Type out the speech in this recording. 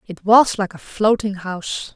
It was like a floating house.